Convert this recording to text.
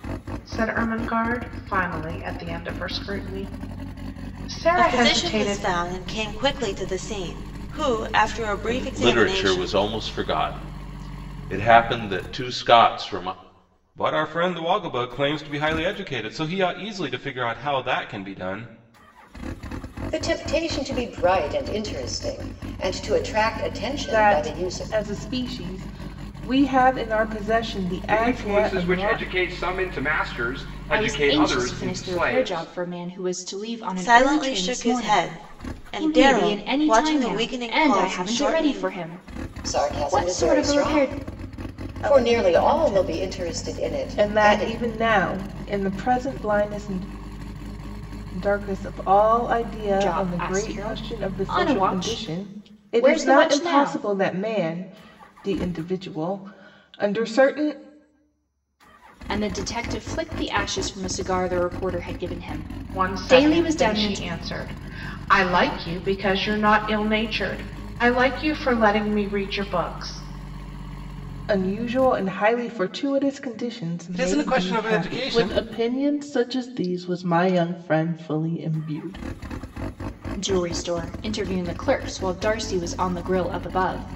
said Ermengarde, finally, at the end of her scrutiny. Sarah hesitated. A physician was found and came quickly to the scene, who, after a brief examination... Literature was almost forgotten. It happened that 2 Scots from... But our friend the Wogglebug claims to be highly educated, so he ought easily to figure out how that can be done. The temptation to be bright and interesting, and to attract attention by the use of... As a species, we have in our possession the influences which educate some into masters, educate others into slaves. I was anxious to finish the repair job for a man who was to leave on an silently shook his head, and Darrow, watching the weakening pulse, I haven't it ready for him. Sarcasm is very strong. For nearly all will be interested in it. And that even now, in the present blindness and darkness of all idea of the great question of the social condition, it is not impossible that man, the individual, under certain... And the detective flicked the ashes from a cigar the reporter had given him. One second, Daly was down and she answered, I like you because you're not ill-natured. I like you for letting me read your books. Unusual and highly fortuitous conditions. It isn't a question of education. With opinions such as these was my young friend fully imbued. Jewelry store, interviewing the clerks while Darcy was on the grill up above.